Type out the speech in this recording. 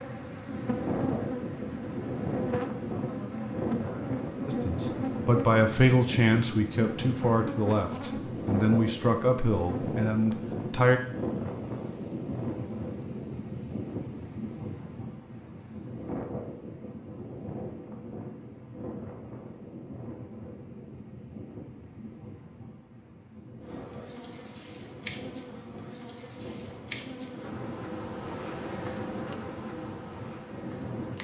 But by a fatal chance, we kept too far to the left, and then we struck uphill, and tired.